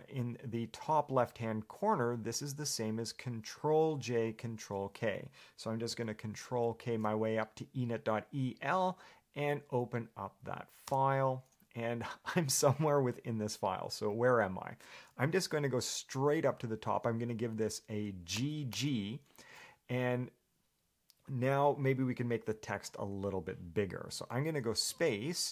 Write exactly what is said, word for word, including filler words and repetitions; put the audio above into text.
in the top left-hand corner, this is the same as Control J, Control K. So I'm just going to Control K my way up to E net dot E L and open up that file. And I'm somewhere within this file. So where am I? I'm just going to go straight up to the top. I'm going to give this a G G. And now maybe we can make the text a little bit bigger. So I'm going to go space